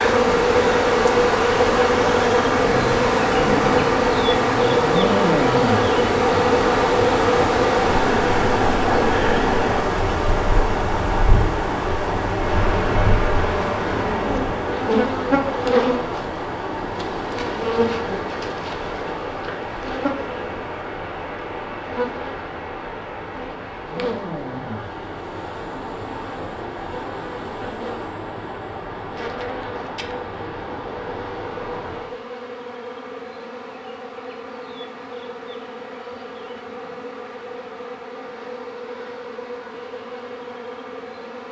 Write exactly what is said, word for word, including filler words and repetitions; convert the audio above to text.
(no speech)